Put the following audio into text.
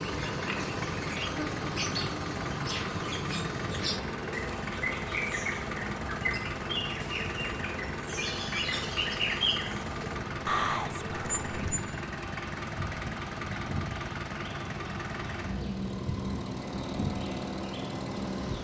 (no speech)